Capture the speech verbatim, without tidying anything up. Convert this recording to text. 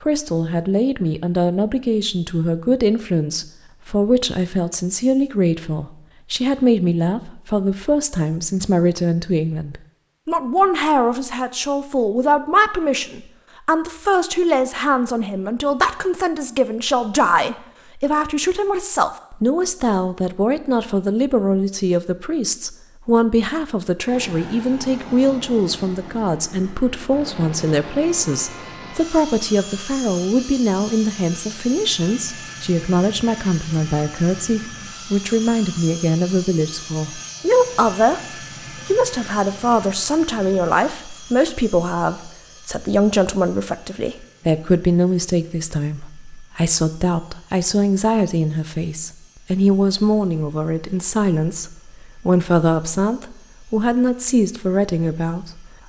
Cristel had laid me under an obligation to her good influence, for which I felt sincerely grateful. She had made me laugh, for the first time since my return to England. "Not one hair of his head shall fall without my permission, and the first who lays hands on him until that consent is given shall die, if I have to shoot him myself." "Knowest thou that were it not for the liberality of the priests, who on behalf of the treasury even take real jewels from the gods and put false ones in their places, the property of the pharaoh would be now in the hands of Phoenicians?" She acknowledged my compliment by a curtsy, which reminded me again of the village squaw. "No other? You must have had a father sometime in your life. Most people have," said the young gentleman reflectively. There could be no mistake this time. I saw doubt, I saw anxiety in her face, and he was mourning over it in silence, when Father Absinthe, who had not ceased ferreting about,